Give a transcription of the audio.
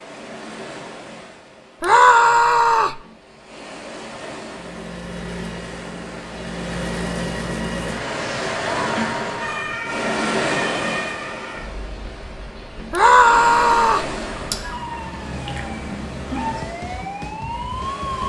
(no speech)